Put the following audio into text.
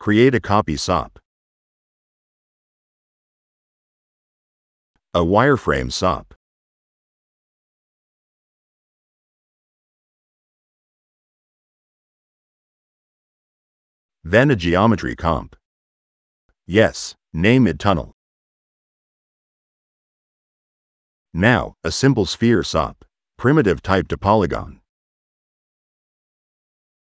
Create a copy SOP. A wireframe SOP. Then a geometry comp. Yes, name it tunnel. Now, a simple sphere SOP, primitive type to polygon.